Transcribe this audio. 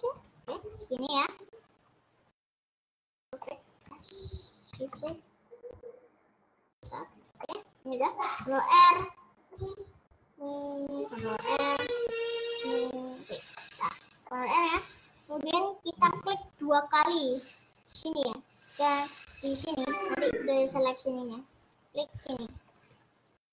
Sini ya. Perfect. Shift C. Oke, ini udah. Ctrl R. Ctrl R. Oke. Nah, Ctrl R ya. Kemudian kita klik 2 kali sini ya. Dan di sini nanti ke select sininya. Klik sini.